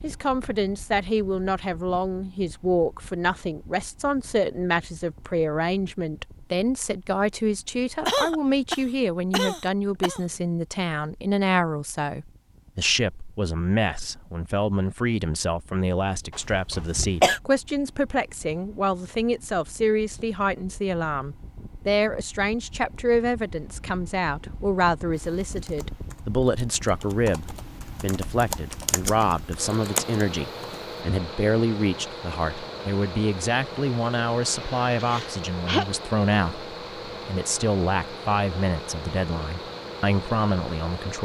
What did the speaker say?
His confidence that he will not have long his walk for nothing rests on certain matters of prearrangement. Then, said Guy to his tutor, I will meet you here when you have done your business in the town in an hour or so. The ship was a mess when Feldman freed himself from the elastic straps of the seat. Questions perplexing, while the thing itself seriously heightens the alarm. There, a strange chapter of evidence comes out, or rather is elicited. The bullet had struck a rib, been deflected and robbed of some of its energy, and had barely reached the heart. There would be exactly 1 hour's supply of oxygen when it was thrown out, and it still lacked 5 minutes of the deadline. Lying prominently on the control